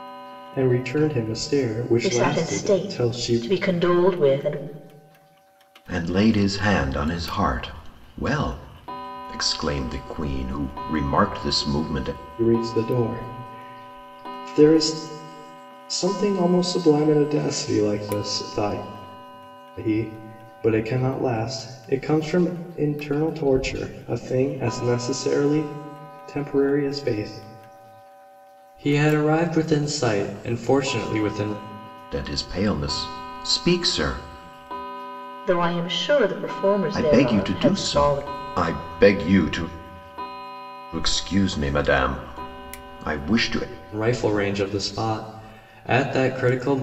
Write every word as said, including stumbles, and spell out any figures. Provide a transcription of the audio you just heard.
and returned him a stare which he lasted till she to be condoled with, and, and laid his hand on his heart. "Well," exclaimed the Queen, who remarked this movement. He reached the door. There is something almost sublime in audacity like this, thought he, but it cannot last. It comes from internal torture, a thing as necessarily temporary as faith. He had arrived within sight, and fortunately within and his paleness. "Speak, sir." "Though I am sure the performers I beg you to do so. I beg you to... excuse me, madame. I wish to..." Rifle range of the spot. At that critical